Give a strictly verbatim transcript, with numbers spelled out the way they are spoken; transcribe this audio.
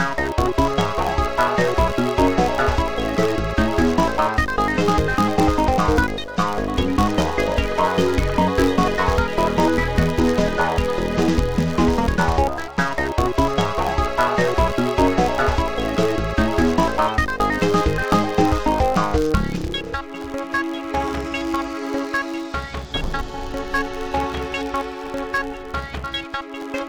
(no speech)